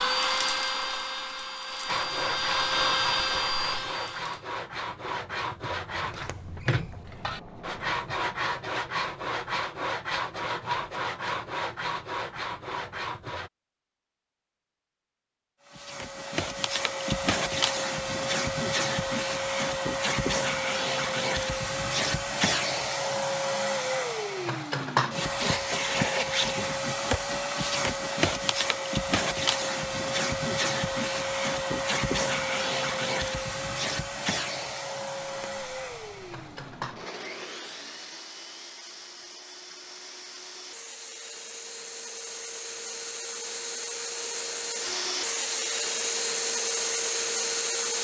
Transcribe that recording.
(no speech)